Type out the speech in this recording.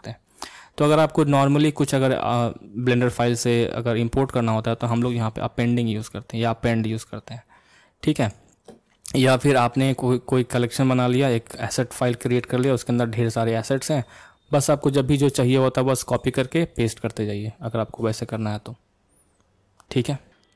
सकते हैं। तो अगर आपको नॉर्मली कुछ अगर ब्लेंडर फाइल से अगर इंपोर्ट करना होता है तो हम लोग यहाँ पे अपेंडिंग यूज़ करते हैं या अपेंड यूज़ करते हैं, ठीक है। या फिर आपने कोई कलेक्शन बना लिया, एक एसेट फाइल क्रिएट कर लिया, उसके अंदर ढेर सारे एसेट्स हैं, बस आपको जब भी जो चाहिए होता है बस कॉपी करके पेस्ट करते जाइए, अगर आपको वैसे करना है तो, ठीक है।